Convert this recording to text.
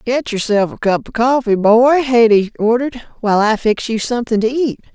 "Get yourself a cup of coffee, boy," Hetty ordered, "while I fix you something to eat."